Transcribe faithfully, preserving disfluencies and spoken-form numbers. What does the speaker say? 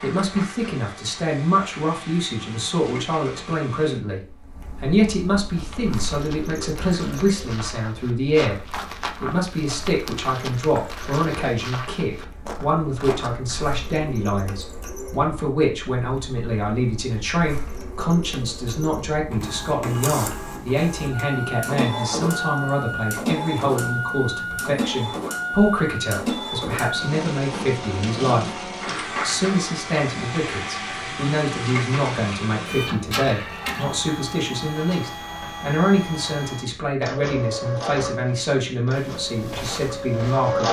It must be thick enough to stand much rough usage of the sort which I'll explain presently, and yet it must be thin so that it makes a pleasant whistling sound through the air. It must be a stick which I can drop, or on occasion kip, one with which I can slash dandelions, one for which, when ultimately I leave it in a train, conscience does not drag me to Scotland Yard. The eighteen handicap man has some time or other played every hole in the course to perfection. Poor cricketer has perhaps never made fifty in his life. As soon as he stands at the wickets, he knows that he is not going to make fifty today, not superstitious in the least, and are only concerned to display that readiness in the face of any social emergency which is said to be the mark of